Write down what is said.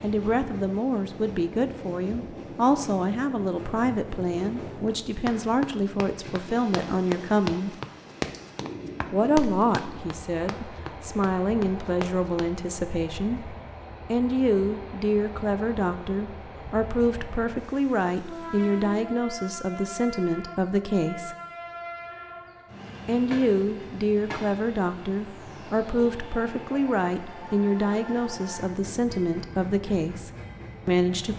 and a breath of the moors would be good for you. Also, I have a little private plan, which depends largely for its fulfillment on your coming." "What a lot," he said, smiling in pleasurable anticipation. "And you, dear clever doctor, are proved perfectly right in your diagnosis of the sentiment of the case." "And you, dear clever doctor, are proved perfectly right in your diagnosis of the sentiment of the case." Managed to